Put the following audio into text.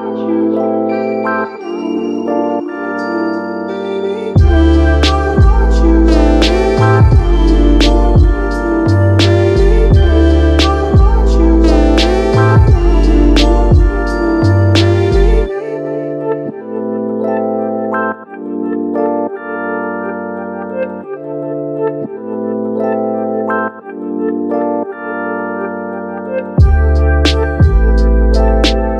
(no speech)